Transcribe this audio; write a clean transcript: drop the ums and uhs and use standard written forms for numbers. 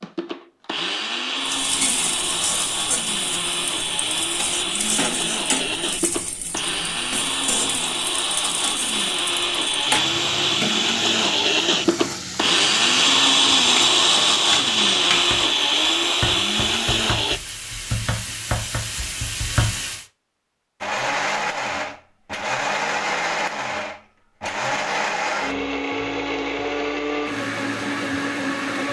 (no speech)